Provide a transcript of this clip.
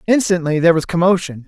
Instantly, there was commotion.